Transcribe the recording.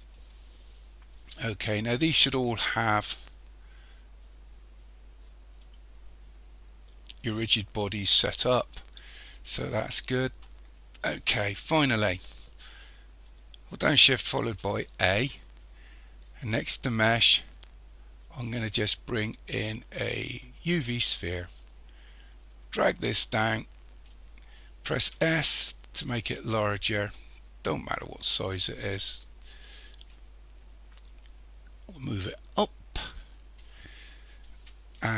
Okay, now these should all have your rigid bodies set up, so that's good. Okay, finally hold down shift followed by A, and next to mesh I'm going to just bring in a UV sphere, drag this down, press S to make it larger, don't matter what size it is, we'll move it up